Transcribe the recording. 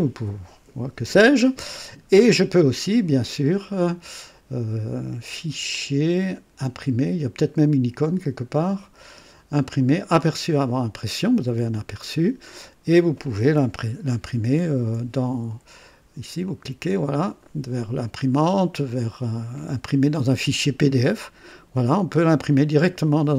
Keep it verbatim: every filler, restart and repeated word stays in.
ou pour que sais-je. Et je peux aussi, bien sûr, euh, euh, fichier, imprimer, il y a peut-être même une icône quelque part, imprimer, aperçu avant impression, vous avez un aperçu, et vous pouvez l'imprimer euh, dans... Ici, vous cliquez, voilà, vers l'imprimante, vers euh, imprimer dans un fichier P D F. Voilà, on peut l'imprimer directement dans